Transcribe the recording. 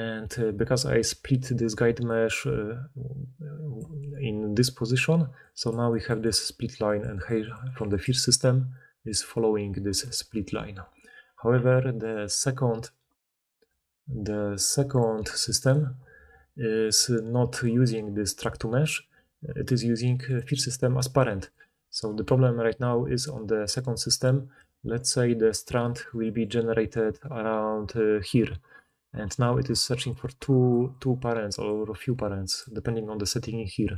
And because I split this guide mesh in this position, so now we have this split line, and hair from the fish system is following this split line. However, the second system is not using this track to mesh. It is using fish system as parent. So the problem right now is on the second system. Let's say the strand will be generated around here, and now it is searching for two parents or a few parents depending on the setting here.